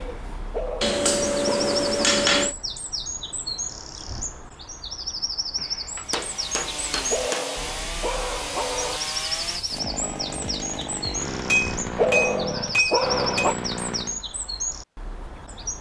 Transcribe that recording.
(no speech)